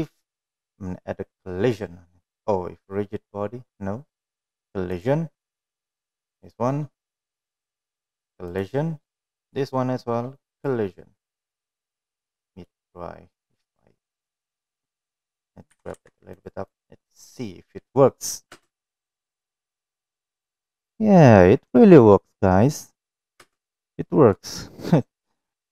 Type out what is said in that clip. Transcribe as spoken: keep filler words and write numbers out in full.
at a collision. Oh, if rigid body, no. Collision. This one. Collision. This one as well. Collision. Let me try. Let's grab it a little bit up. Let's see if it works. Yeah, it really works, guys. It works.